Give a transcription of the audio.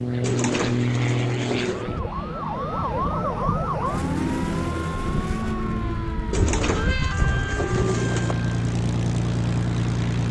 (no speech)